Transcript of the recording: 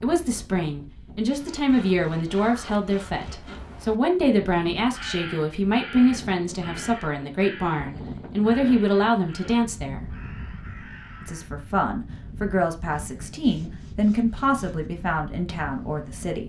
It was the spring, and just the time of year when the dwarves held their fete. So one day the brownie asked Jago if he might bring his friends to have supper in the great barn, and whether he would allow them to dance there. This is for fun, for girls past 16 than can possibly be found in town or the city.